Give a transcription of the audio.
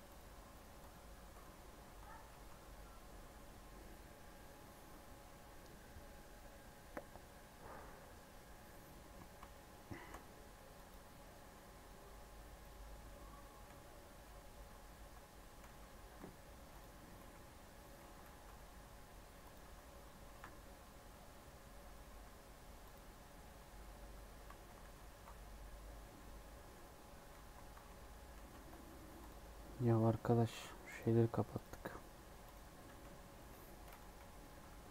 Ya arkadaş, şeyleri kapattık.